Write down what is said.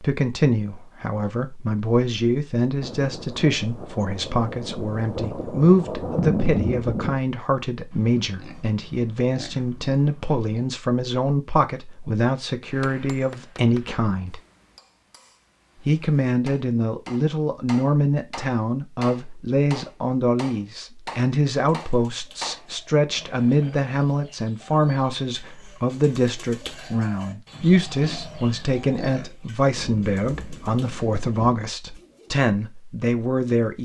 To continue, however, my boy's youth and his destitution, for his pockets were empty, moved the pity of a kind-hearted major, and he advanced him 10 Napoleons from his own pocket without security of any kind. He commanded in the little Norman town of Les Andelys, and his outposts stretched amid the hamlets and farmhouses of the district round. Eustace was taken at Weissenberg on the 4th of August. 10. They were there